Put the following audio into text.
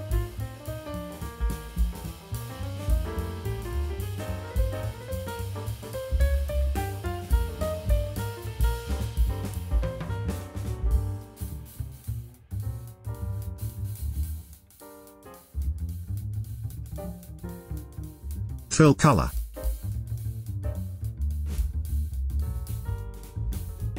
Fill color.